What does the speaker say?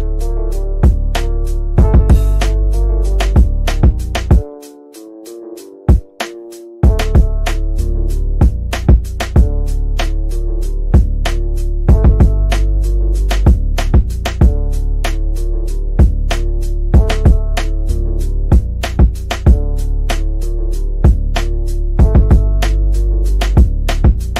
(no speech)